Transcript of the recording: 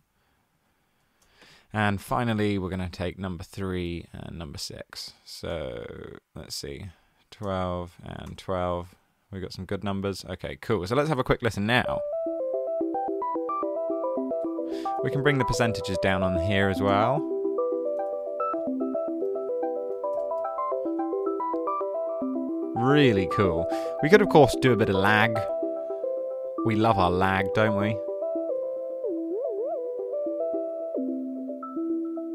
And finally, we're going to take number 3 and number 6. So let's see, 12 and 12. We got some good numbers. Okay, cool. So let's have a quick listen now. We can bring the percentages down on here as well. Really cool. We could, of course, do a bit of lag. We love our lag, don't we?